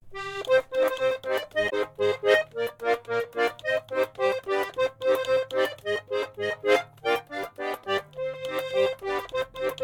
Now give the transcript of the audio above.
(no speech)